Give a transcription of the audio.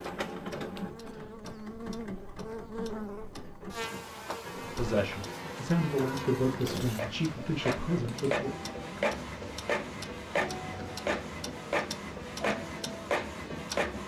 Possession. Example one could vote this from a cheap official present with you.